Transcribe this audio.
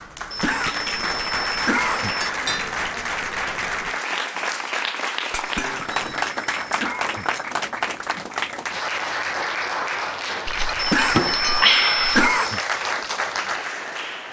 (no speech)